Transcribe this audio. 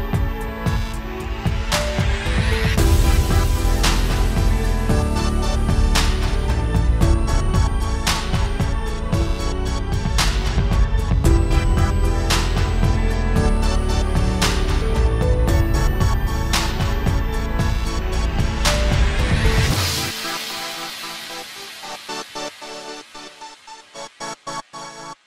(no speech)